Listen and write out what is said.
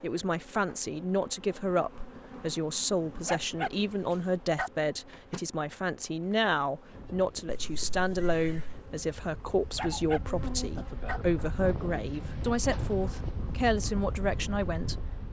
It was my fancy not to give her up as your sole possession, even on her deathbed. It is my fancy now not to let you stand alone, as if her corpse was your property, over her grave. So I set forth, careless in what direction I went,